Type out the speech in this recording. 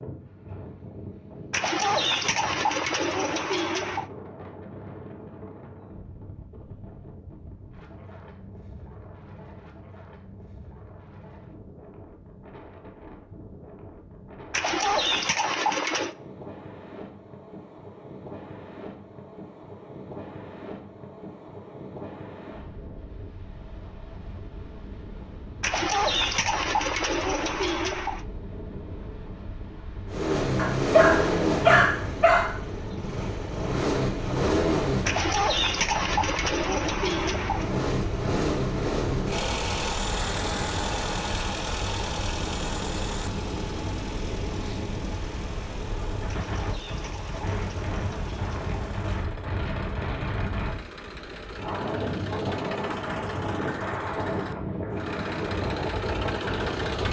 (no speech)